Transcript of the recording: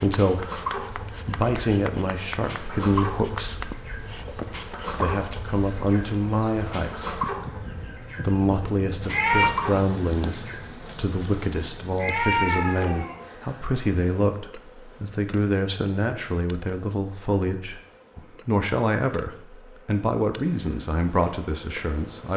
until biting at my sharp hidden hooks. They have to come up unto my height, the motliest of brisk groundlings to the wickedest of all fishers of men. How pretty they looked, as they grew there so naturally with their little foliage. Nor shall I ever, and by what reasons I am brought to this assurance,